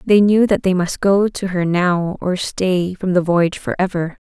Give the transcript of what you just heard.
They knew that they must go to her now or stay from the voyage forever.